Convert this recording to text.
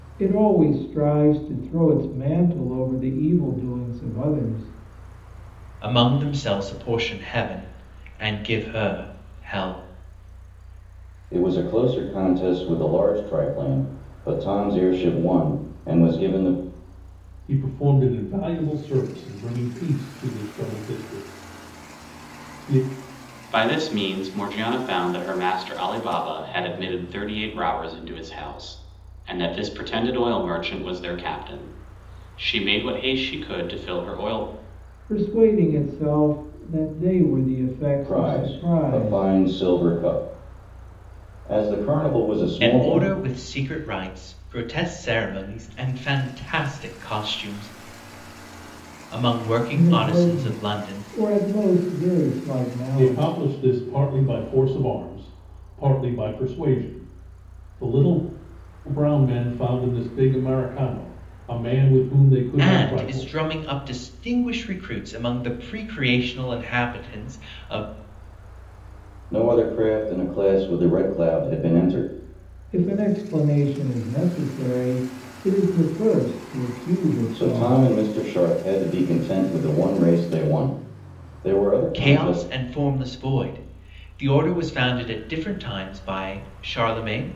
It always strives to throw its mantle over the evil doings of others. Among themselves apportion heaven and give her hell. It was a closer contest with a large triplane, but Tom's airship won and was given the... He performed an invaluable service in bringing peace to this troubled district. By this means, Morgiana found that her master Ali Baba had admitted 38 robbers into his house, and that this pretended oil merchant was their captain. She made what haste she could to fill her oil, persuading itself that they were the effects of surprise. A fine silver cup. As the carnival was a small... An order with secret rites, grotesque ceremonies, and fantastic costumes. Among working artisans of London, or at most very slight knowledge. They accomplished this partly by force of arms, partly by persuasion. The little brown men found in this big Americano a man with whom they could not trifle. And is drumming up distinguished recruits among the pre-creational inhabitants of... No other craft in a class with the Red Cloud had been entered. If an explanation is necessary, it is the first to accuse itself. So Tom and Mr. Sharp had to be content with the one race they won. There were other chaos and formless void. The order was founded at different times by Charlemagne,